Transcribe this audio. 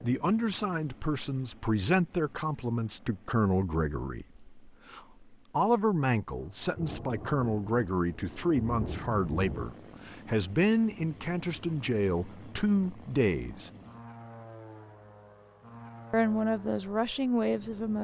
The undersigned persons present their compliments to Colonel Gregory. Oliver Mankell, sentenced by Colonel Gregory to 3 months' hard labor, has been in Canterstone jail 2 days. We're in one of those rushing waves of emotion.